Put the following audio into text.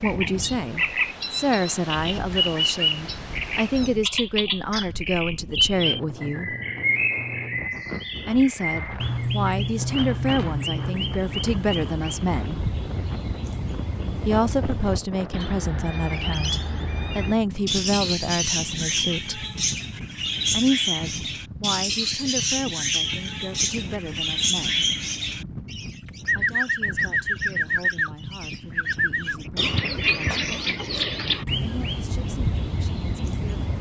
What would you say?" "Sir," said I, a little ashamed, "I think it is too great an honour to go into the chariot with you." And he said, "Why, these tender fair ones, I think, bear fatigue better than us men." He also proposed to make him presents on that account. At length he prevailed with Aretas in his suit. And he said, "Why, these tender fair ones, I think, bear fatigue better than us men." I doubt he has got too great a hold in my heart for me to be easy prey to the intellectual fleas, and yet this gipsy thing she makes me fearful